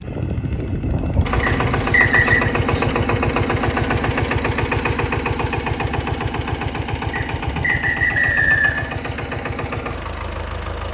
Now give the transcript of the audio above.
(no speech)